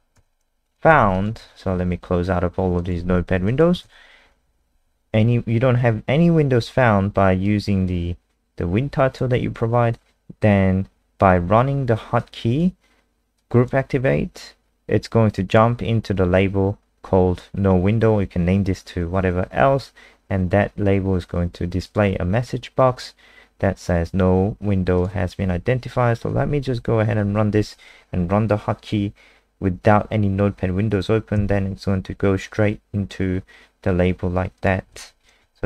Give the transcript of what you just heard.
found, so let me close out of all of these notepad windows. You don't have any windows found by using the WinTitle that you provide, then by running the hotkey group activate, it's going to jump into the label called no window. You can name this to whatever else, and that label is going to display a message box that says no window has been identified. So let me just go ahead and run this and run the hotkey without any notepad windows open. Then it's going to go straight into the label like that.